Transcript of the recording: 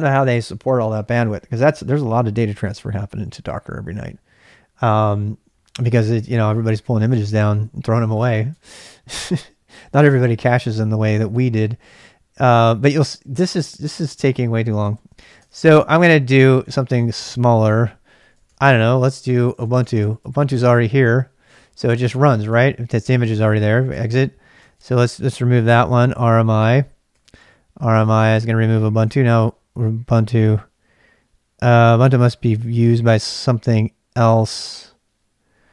know how they support all that bandwidth, because there's a lot of data transfer happening to Docker every night. Because everybody's pulling images down and throwing them away. Not everybody caches them the way that we did. But this is taking way too long. So I'm going to do something smaller. I don't know. Let's do Ubuntu. Ubuntu's already here. So it just runs, right? If the image is already there, exit. So let's remove that one. RMI. RMI is going to remove Ubuntu. Now Ubuntu must be used by something else.